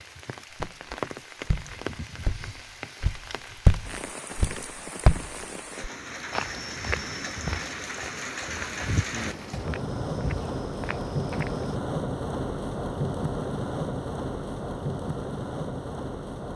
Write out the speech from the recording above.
(no speech)